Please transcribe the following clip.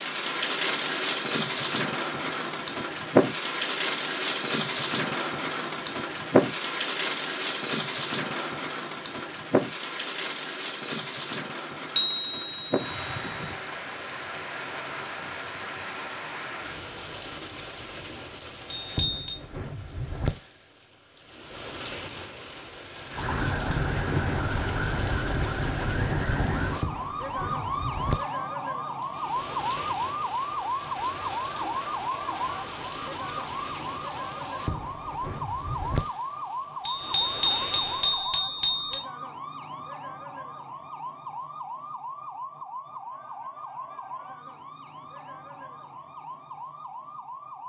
(no speech)